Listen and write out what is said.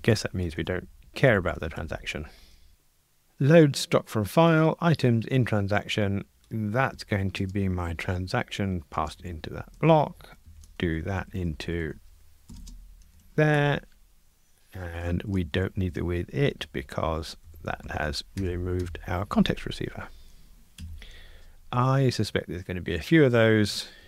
Guess that means we don't care about the transaction. Load stock from file, items in transaction. That's going to be my transaction passed into that block. Do that into there. And we don't need the with it because that has removed our context receiver. I suspect there's going to be a few of those.